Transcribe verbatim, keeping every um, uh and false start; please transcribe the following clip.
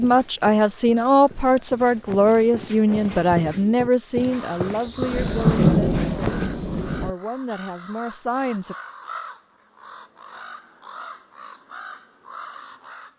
much I have seen all parts of our glorious union, but I have never seen a lovelier village than, or one that has more signs.